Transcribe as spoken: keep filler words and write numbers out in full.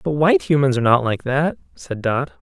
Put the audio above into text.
But white humans are not like that, said Dot.